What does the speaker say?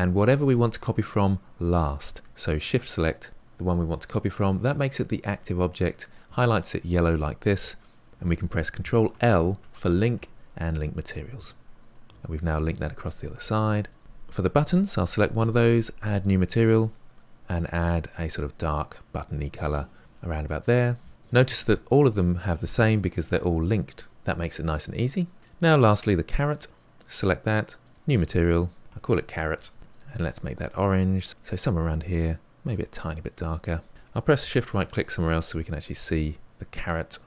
and whatever we want to copy from last. So shift select the one we want to copy from. That makes it the active object, highlights it yellow like this, and we can press Ctrl L for link and link materials. And we've now linked that across the other side. For the buttons, I'll select one of those, add new material, and add a sort of dark buttony color around about there. Notice that all of them have the same because they're all linked. That makes it nice and easy. Now lastly, the carrot, select that, new material, I'll call it carrot, and let's make that orange, so somewhere around here, maybe a tiny bit darker. I'll press shift right click somewhere else so we can actually see the carrot.